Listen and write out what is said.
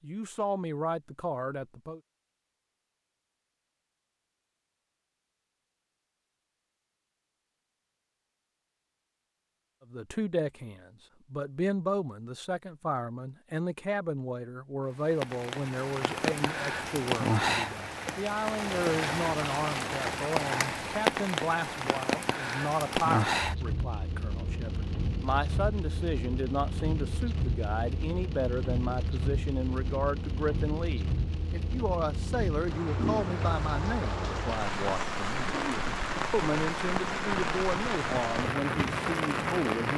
You saw me write the card at the post. Of the 2 deckhands, but Ben Bowman, the second fireman, and the cabin waiter were available when there was any extra work to be done. The Islander is not an armed vessel, and Captain Blastblast is not a pirate, replied Colonel Shepard. My sudden decision did not seem to suit the guide any better than my position in regard to Griffin Lee. If you are a sailor, you will call me by my name, replied Washington. Bowman intended to do the boy no harm when he seized hold of him.